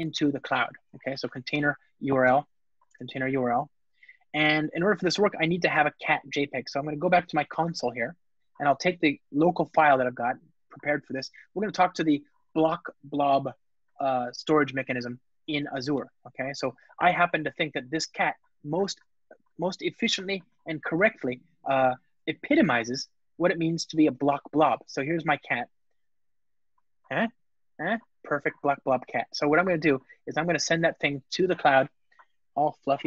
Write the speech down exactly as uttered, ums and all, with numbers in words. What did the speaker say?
into the cloud. Okay, so container U R L, container U R L. And in order for this to work, I need to have a cat JPEG. So I'm going to go back to my console here, and I'll take the local file that I've got prepared for this. We're going to talk to the block blob uh, storage mechanism in Azure. Okay, so I happen to think that this cat most most efficiently and correctly uh, epitomizes what it means to be a block blob. So here's my cat. Huh? Huh? Perfect block blob cat. So what I'm going to do is I'm going to send that thing to the cloud, all fluffy.